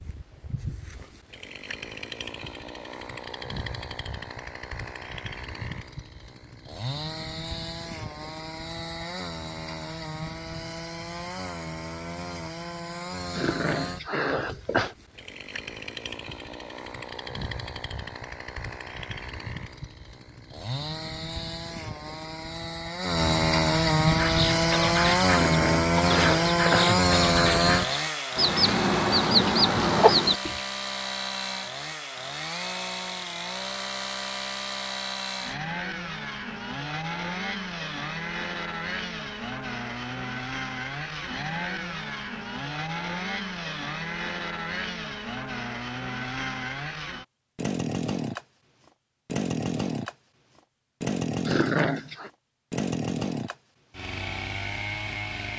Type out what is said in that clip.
(no speech)